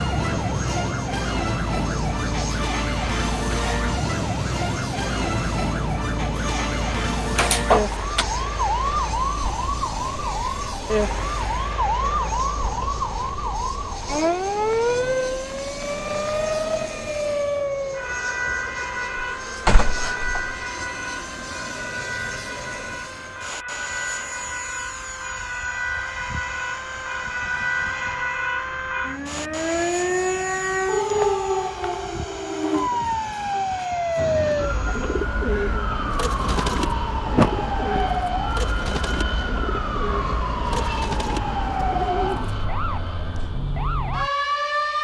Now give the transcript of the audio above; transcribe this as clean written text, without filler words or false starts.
(no speech)